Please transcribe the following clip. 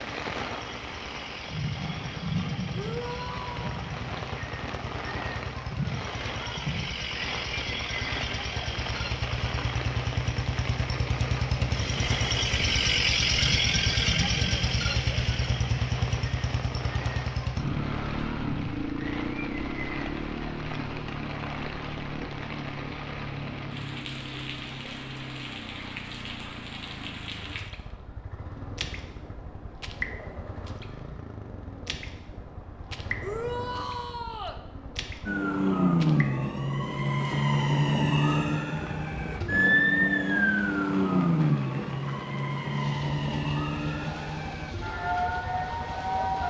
(no speech)